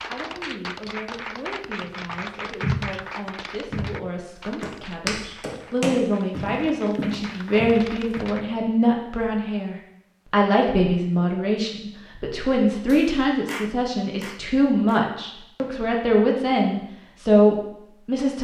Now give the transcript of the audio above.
I believe a word would be as nice if it was called thistle or a skunk cabbage. Lily is only 5 years old and she's very beautiful and had nut brown hair. I like babies in moderation, but twins 3 times its succession is too much. Folks were at their wits' end, so Mrs.